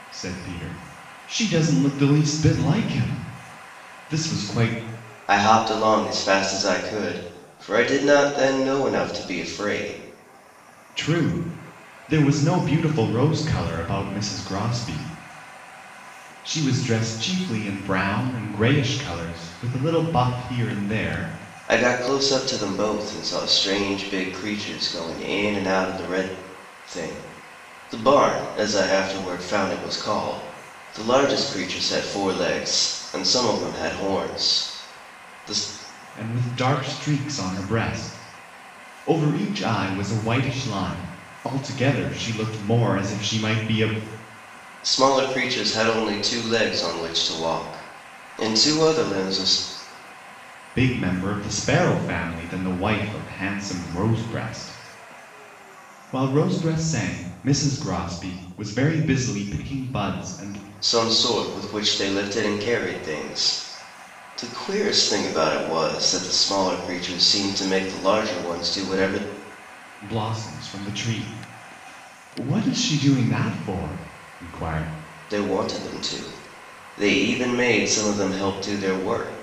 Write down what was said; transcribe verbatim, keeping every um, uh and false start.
said Peter. She doesn't look the least bit like him. This was quite... I hopped along as fast as I could, for I did not then know enough to be afraid. True. There was no beautiful rose color about Missus Grosbeak. She was dressed chiefly in brown and grayish colors, with a little buff here and there. I got close up to them both and saw strange big creatures going in and out of the red thing. The barn, as I afterward found it was called. The largest creatures had four legs, and some of them had horns. The and with dark streaks on her breast. Over each eye was a whitish line. Altogether, she looked more as if she might be a... Smaller creatures had only two legs on which to walk, and two other limbs was... Big member of the sparrow family than the wife of handsome Rosebreast. While Rosebreast sang, Missus Grosbeak was very busily picking buds and... some sort with which they lifted and carried things. The queerest thing about it was that the smaller creatures seemed to make the larger ones do whatever... Blossoms from the tree. What is she doing that for? Inquired. They wanted them to. They even made some of them help do their work.